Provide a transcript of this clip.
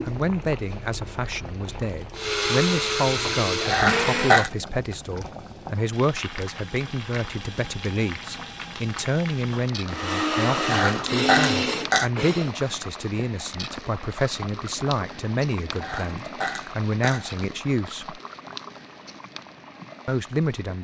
And when bedding as a fashion was dead, when this false god had been toppled off his pedestal, and his worshippers had been converted to better beliefs, in turning and rending him they often went too far, and did injustice to the innocent by professing a dislike to many a good plant, and renouncing its use. Most limited